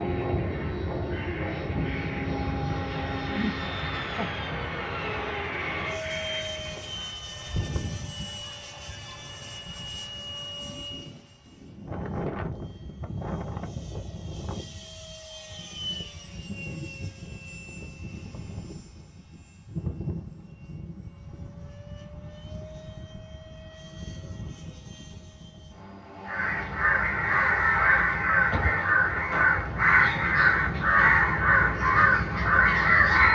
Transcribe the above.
(no speech)